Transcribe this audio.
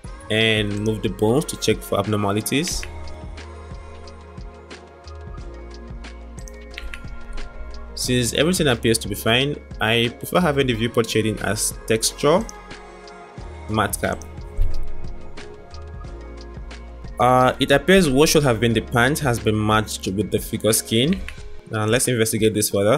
and move the bones to check for abnormalities. Since everything appears to be fine, I prefer having the viewport shading as texture matte cap. It appears what should have been the pant has been matched with the figure skin. Now let's investigate this further.